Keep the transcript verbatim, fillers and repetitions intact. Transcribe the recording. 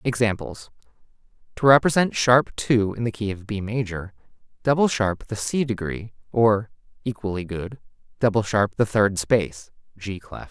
Examples. To represent sharp two in the key of B major, double sharp the C degree, or, equally good, double sharp the third space, G clef.